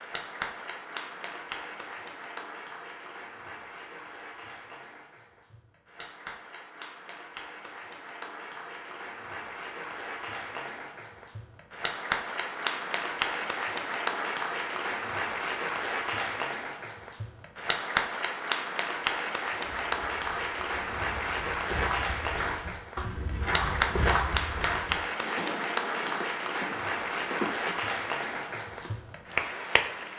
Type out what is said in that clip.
(no speech)